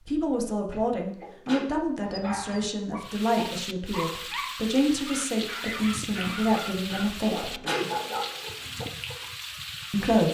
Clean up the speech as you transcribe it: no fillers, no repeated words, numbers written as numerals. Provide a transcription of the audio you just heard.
People were still applauding, and it doubled their demonstration of delight as she appeared, but Jane took a seat at the instrument without giving them a thought.